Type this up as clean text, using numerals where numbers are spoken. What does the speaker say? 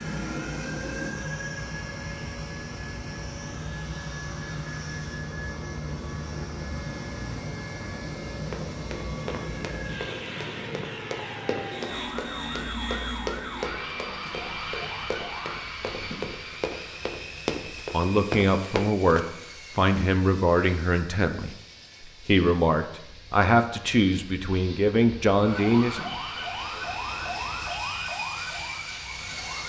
On looking up from her work, find him regarding her intently. He remarked, "I have to choose between giving John Dean his..."